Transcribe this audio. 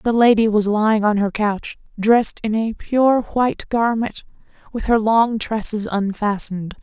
The lady was lying on her couch, dressed in a pure white garment, with her long tresses unfastened,